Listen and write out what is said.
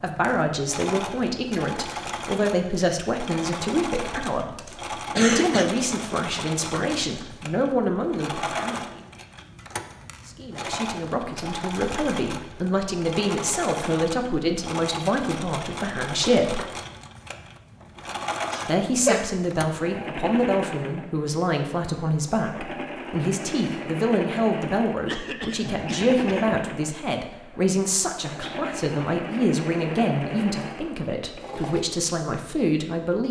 Of barrages they were quite ignorant, although they possessed weapons of terrific power. And until their recent flash of inspiration, no one among them schemed shooting a rocket into a repeller beam and letting the beam itself hurl it upward into the most vital part of the Han ship. There he sat in the belfry, upon the belfryman, who was lying flat upon his back. In his teeth the villain held the bell rope, which he kept jerking about with his head, raising such a clatter that my ears ring again even to think of it, with which to slay my food, I believe.